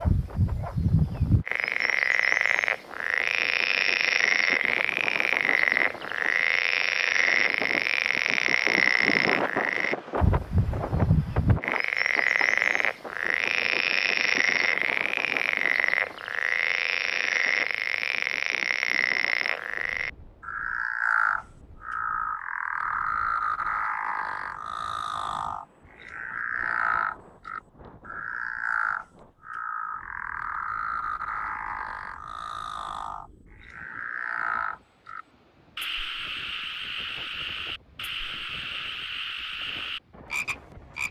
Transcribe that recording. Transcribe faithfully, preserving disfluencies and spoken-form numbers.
(no speech)